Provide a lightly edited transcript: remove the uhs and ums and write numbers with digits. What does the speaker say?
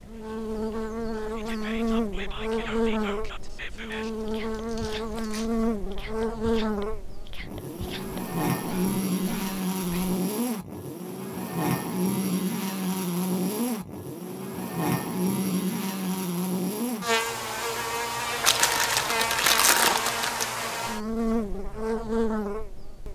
(no speech)